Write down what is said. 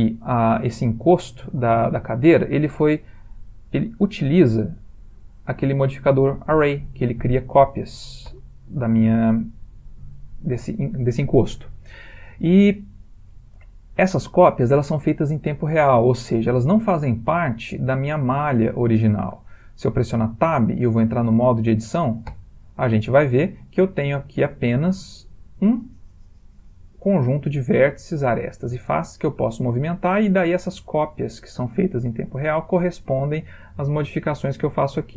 esse encosto da cadeira, ele utiliza aquele modificador array, que ele cria cópias desse encosto. E essas cópias, elas são feitas em tempo real, ou seja, elas não fazem parte da minha malha original. Se eu pressionar Tab e eu vou entrar no modo de edição, a gente vai ver que eu tenho aqui apenas um conjunto de vértices, arestas e faces que eu posso movimentar, e daí essas cópias que são feitas em tempo real correspondem às modificações que eu faço aqui.